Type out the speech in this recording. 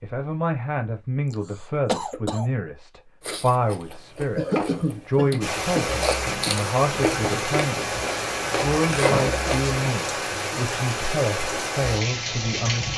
If ever my hand hath mingled the furthest with the nearest, fire with spirit, joy with culture, and the harshest with the kindest, sworn will I feel me, which you telleth fails to be understood.